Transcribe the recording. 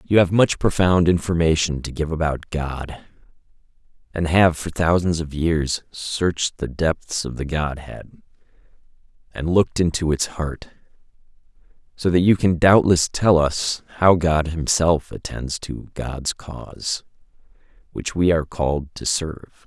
You have much profound information to give about God, and have for thousands of years searched the depths of the Godhead and looked into its heart, so that you can doubtless tell us how God himself attends to God's cause, which we are called to serve.